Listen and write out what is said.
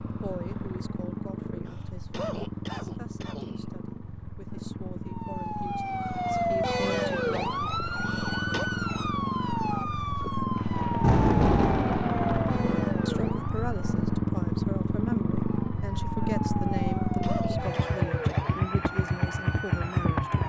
boy, who is called Godfrey after his father, is a fascinating study, with his swarthy foreign beauty, Sophia's devoted love companion. A stroke of paralysis deprives her of her memory, and she forgets the name of the little Scotch village in which Isma's informal marriage took